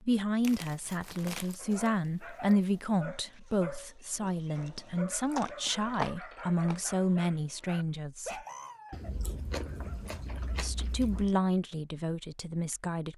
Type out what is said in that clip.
Behind her sat little Suzanne and the Vicomte, both silent and somewhat shy among so many strangers. Too blindly devoted to the misguided